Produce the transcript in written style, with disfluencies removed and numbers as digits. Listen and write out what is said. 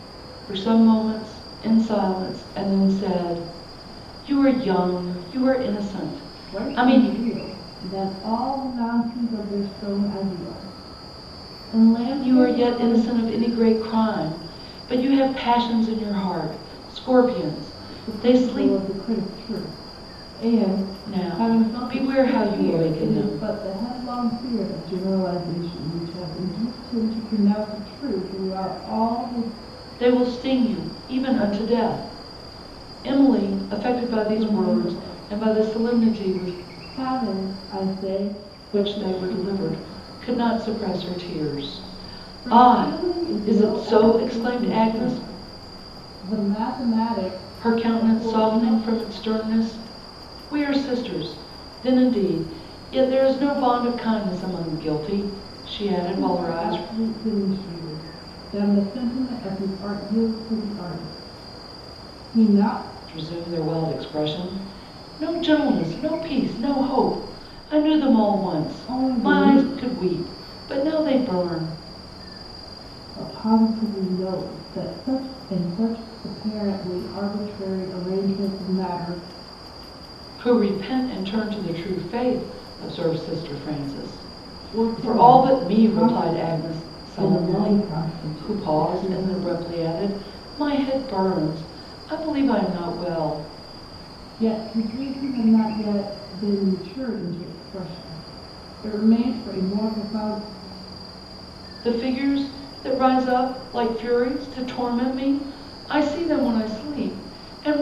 for some moments in silence, and then said, "You are young, you are innocent." That all mountains of their stone as you are. And you are yet innocent of any great crime, but you have passions in your heart, scorpions. They sleep of the critic truth. And now, beware how you awaken them. But the headlong fear of generalization which has induced him to pronounce the truth throughout all his... They will sting you, even unto death. Emily, affected by these words, and by the solemnity with which they were delivered, could not suppress her tears. "Ah, is it so?" exclaimed Agnes, her countenance softening from its sternness. "We are sisters, then indeed, yet there is no bond of kindness among the guilty," she added, while her eyes than the sentiment of his art yields to the artist. He not resumed their wild expression. "No gentleness, no peace, no hope. I knew them all once. My eyes could weep, but now they burn." Positively knows that such apparently arbitrary arrangements of matter. "Who repent and turn to the true faith," observed Sister Frances. "For all but me," replied Agnes sullenly, who paused and then abruptly added, "My head burns. I believe I am not well." Yet his reasons have not yet been matured into expression. It remains for a more profound... "The figures that rise up like furies to torment me, I see them when I sleep,